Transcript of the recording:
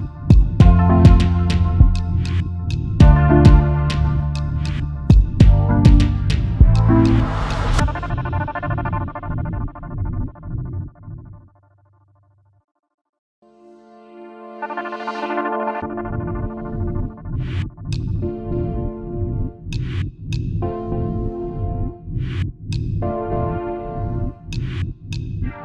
(no speech)